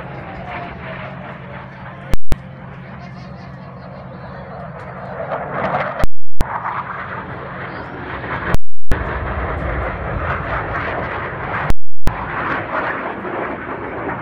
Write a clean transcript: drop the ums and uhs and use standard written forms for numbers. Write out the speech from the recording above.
(no speech)